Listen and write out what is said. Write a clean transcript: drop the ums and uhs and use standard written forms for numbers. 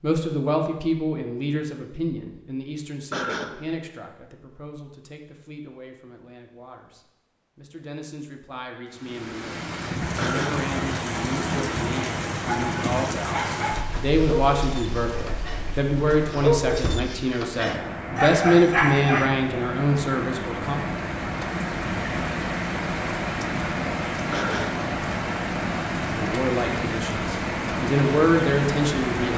Most of the wealthy people and leaders of opinion in the eastern cities were panic-struck at the proposal to take the fleet away from Atlantic waters. Mr. Dennison's reply reached me in Manila. The memorandum from the Minister of the Navy included all caps. Today was Washington's birthday, February 22nd, 1907. The best men of command rank in our own service were warlike conditions. And in a word, their attention would be